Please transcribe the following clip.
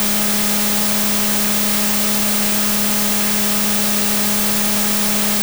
(no speech)